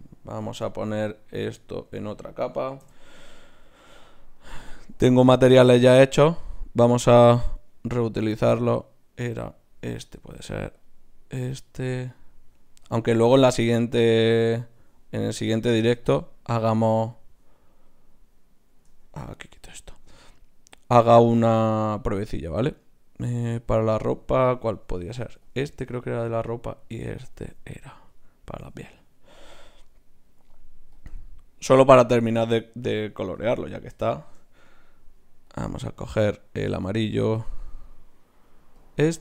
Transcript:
Vamos a poner esto en otra capa. Tengo materiales ya hechos. Vamos a reutilizarlo. Era este, puede ser este. Aunque luego en el siguiente directo hagamos... Aquí quito esto. Haga una pruebecilla, ¿vale? Para la ropa, ¿cuál podría ser? Este creo que era de la ropa y este era para la piel. Solo para terminar de colorearlo, ya que está. Vamos a coger el amarillo.